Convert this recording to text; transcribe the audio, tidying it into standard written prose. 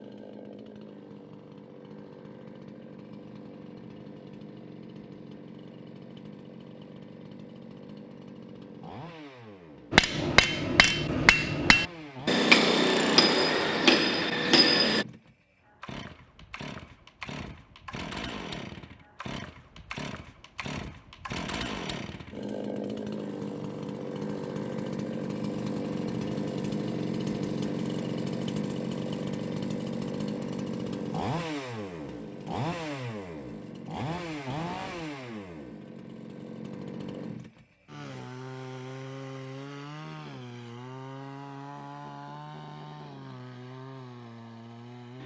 (no speech)